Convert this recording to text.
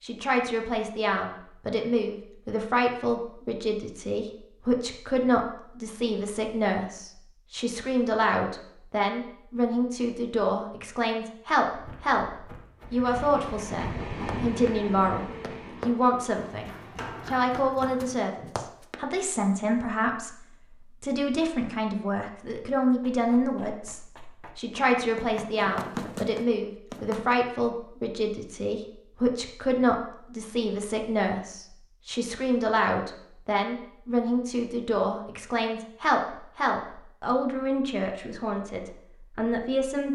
She tried to replace the arm, but it moved with a frightful rigidity which could not deceive a sick nurse. She screamed aloud, then, running to the door, exclaimed, "Help! Help! You are thoughtful, sir," continued Morrill. "You want something. Shall I call one of the servants?" Had they sent him, perhaps, to do a different kind of work that could only be done in the woods? She tried to replace the arm, but it moved with a frightful rigidity which could not deceive a sick nurse. She screamed aloud, then, running to the door, exclaimed, "Help! Help!" Old ruined church was haunted, and the fearsome